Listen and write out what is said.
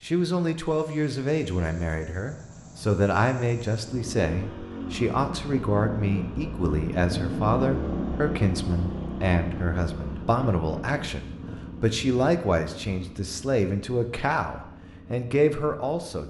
She was only 12 years of age when I married her, so that I may justly say she ought to regard me equally as her father, her kinsman, and her husband. Abominable action! But she likewise changed the slave into a cow, and gave her also